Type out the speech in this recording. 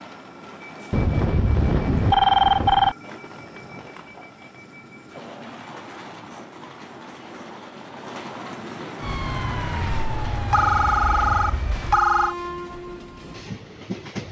(no speech)